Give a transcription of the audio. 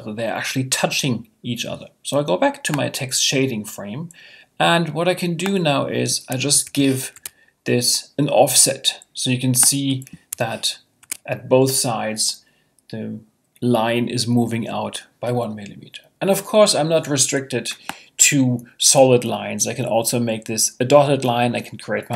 they're actually touching each other. So I go back to my text shading frame, and what I can do now is I just give this an offset. So you can see that at both sides the line is moving out by 1 millimeter. And of course I'm not restricted to solid lines. I can also make this a dotted line. I can create my